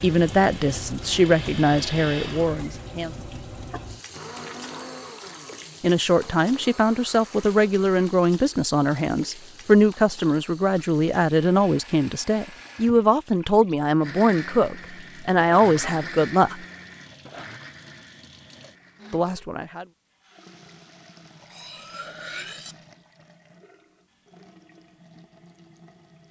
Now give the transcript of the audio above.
Even at that distance, she recognized Harriet Warren's handsome. In a short time, she found herself with a regular and growing business on her hands, for new customers were gradually added and always came to stay. "You have often told me I am a born cook, and I always have good luck." The last one I had...